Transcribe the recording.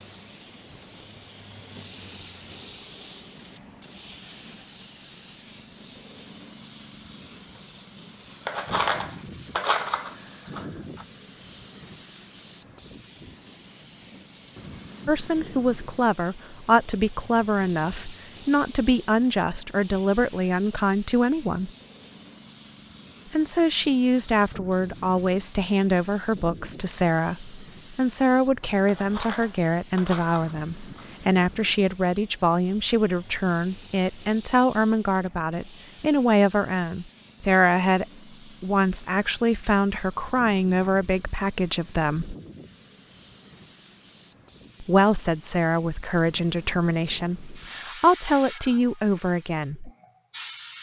A person who was clever ought to be clever enough not to be unjust or deliberately unkind to anyone. And so she used afterward always to hand over her books to Sara, and Sara would carry them to her garret and devour them, and after she had read each volume she would return it and tell Ermengarde about it in a way of her own. Sara had once actually found her crying over a big package of them. "Well," said Sara with courage and determination, "I'll tell it to you over again.